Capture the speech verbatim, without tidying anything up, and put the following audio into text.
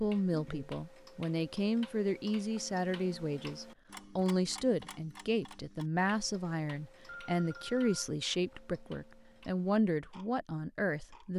simple mill people, when they came for their easy Saturday's wages, only stood and gaped at the mass of iron and the curiously shaped brickwork, and wondered what on earth the